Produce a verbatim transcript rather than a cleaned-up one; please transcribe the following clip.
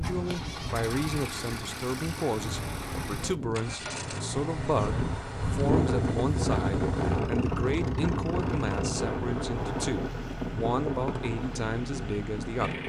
by reason of some disturbing forces or protuberance, a sort of bud forms at one side, and the great inchoate mass separates into two, one about eighty times as big as the other.